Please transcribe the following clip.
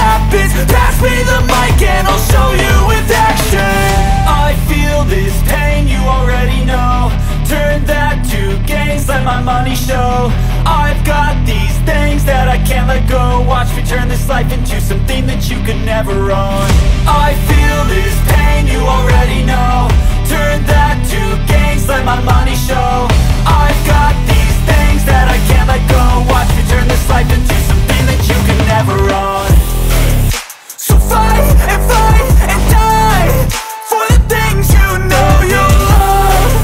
happens, pass me the mic and I'll show you with action. I feel this pain, you already know. Turn that to gains, let my money show. I've got these things that I can't let go. Watch me turn this life into something that you could never own. I feel this pain, you already know. Turn that to gains, let my money show. I've got these things that I can't let go. Watch me turn this life into something that you could never own. So fight and die for the things you know you love.